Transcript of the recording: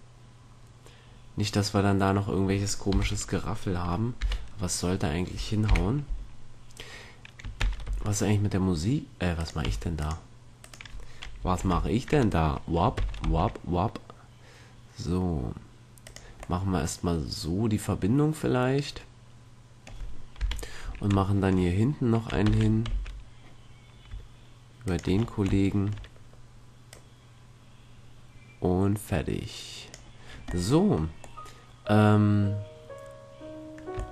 Nicht, dass wir dann da noch irgendwelches komisches Geraffel haben. Was sollte eigentlich hinhauen? Was ist eigentlich mit der Musik? Was mache ich denn da? Was mache ich denn da? Wap, wap, wap. So. Machen wir erstmal so die Verbindung vielleicht. Und machen dann hier hinten noch einen hin. Über den Kollegen. Und fertig. So.